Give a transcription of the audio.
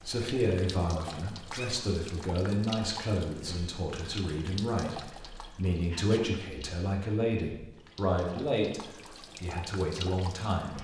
Sofia Ivanovna dressed the little girl in nice clothes and taught her to read and write, meaning to educate her like a lady. Arrived late, he had to wait a long time